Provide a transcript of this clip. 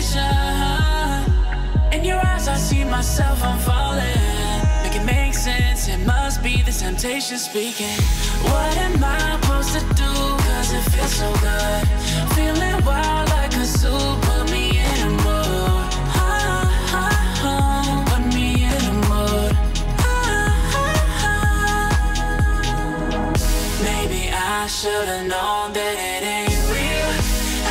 In your eyes I see myself, I'm falling. Make it make sense, it must be the temptation speaking. What am I supposed to do, cause it feels so good? Feeling wild like a zoo, put me in a mood. Put me in a mood. Maybe I should've known that it ain't